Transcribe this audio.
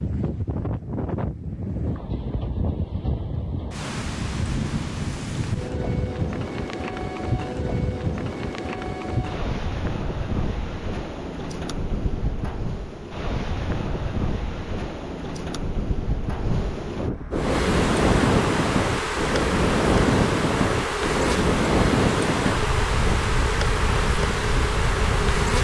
(no speech)